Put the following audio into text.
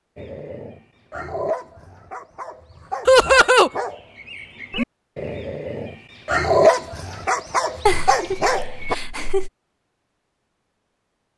(no speech)